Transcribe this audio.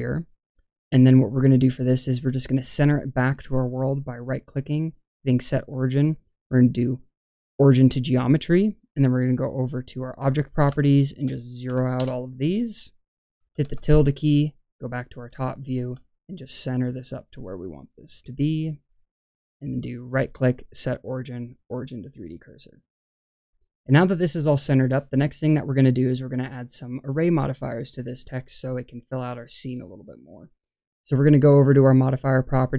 here. And then what we're going to do for this is we're just going to center it back to our world by right-clicking, hitting Set Origin. We're going to do Origin to Geometry, and then we're going to go over to our object properties and just zero out all of these. Hit the tilde key, go back to our top view, and just center this up to where we want this to be. And then do right-click, Set Origin, Origin to 3D Cursor. And now that this is all centered up, the next thing that we're going to do is we're going to add some array modifiers to this text so it can fill out our scene a little bit more. So we're going to go over to our modifier property.